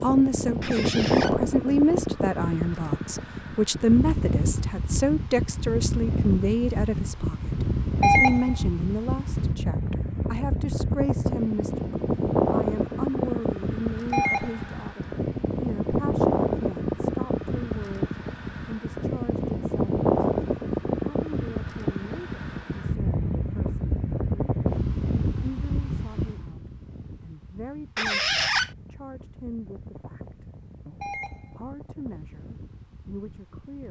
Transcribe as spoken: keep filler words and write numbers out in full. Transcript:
On this occasion he presently missed that iron box, which the Methodist had so dexterously conveyed out of his pocket, as we mentioned in the last chapter. "I have disgraced him, Mister Gray. I am unworthy the name of his daughter." Here passion again stopped her words and discharged itself instantly. Having therefore no doubt concerning the person of Edward, he eagerly sought him out, and very bluntly charged him with the fact. Hard to measure, in which a clear